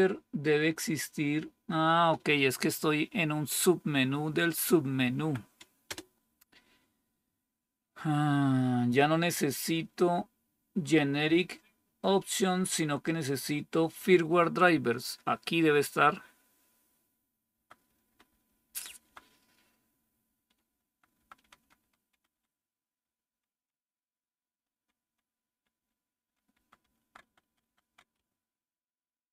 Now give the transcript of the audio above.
debe existir. Ah, ok, es que estoy en un submenú del submenú. Ya no necesito Generic Options, sino que necesito Firmware Drivers. Aquí debe estar.